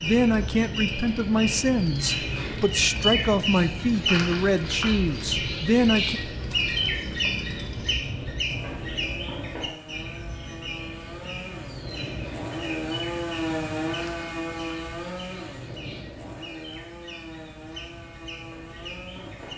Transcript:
Then I can't repent of my sins, but strike off my feet in the red shoes. Then I can't...